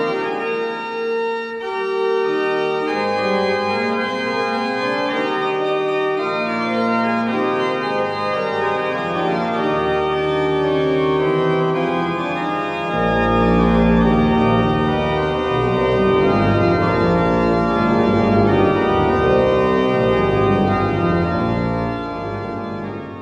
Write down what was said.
(no speech)